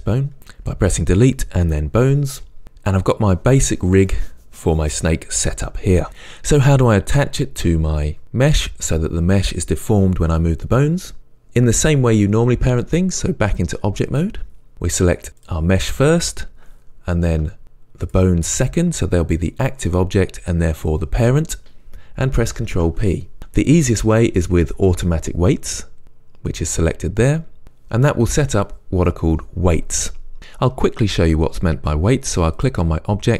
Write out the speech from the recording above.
bone by pressing delete and then bones. And I've got my basic rig for my snake set up here. So how do I attach it to my mesh so that the mesh is deformed when I move the bones? In the same way you normally parent things, so back into object mode, we select our mesh first and then the bones second, so they'll be the active object and therefore the parent, and press Ctrl P. The easiest way is with automatic weights, which is selected there, and that will set up what are called weights. I'll quickly show you what's meant by weights, so I'll click on my object